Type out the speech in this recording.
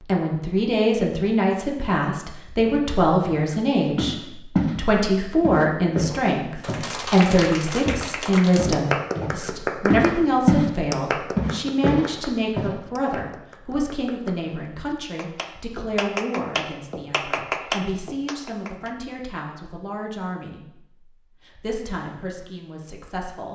And when 3 days and 3 nights had passed, they were 12 years in age, 24 in strength, and 36 in wisdom. When everything else had failed, she managed to make her brother, who was king of the neighboring country, declare war against the emperor, and besiege some of the frontier towns with a large army. This time her scheme was successful,